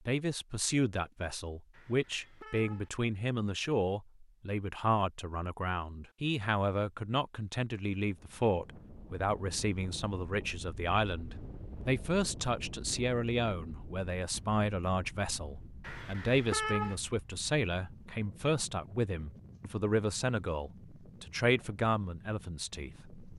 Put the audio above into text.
Davis pursued that vessel, which, being between him and the shore, laboured hard to run aground. He, however, could not contentedly leave the fort without receiving some of the riches of the island. They first touched at Sierra Leone, where they espied a large vessel, and Davis, being the swifter sailor, came first up with him for the river Senegal to trade for gum and elephant's teeth.